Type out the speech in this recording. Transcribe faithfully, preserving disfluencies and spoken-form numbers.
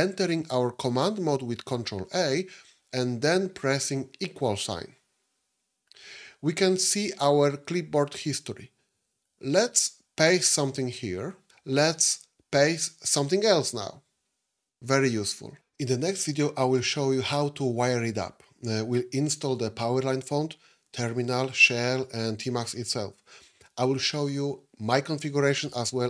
entering our command mode with control A and then pressing equal sign. We can see our clipboard history. Let's paste something here. Let's paste something else now. Very useful. In the next video I will show you how to wire it up. Uh, we'll install the Powerline font, terminal, shell and Emacs itself. I will show you my configuration as well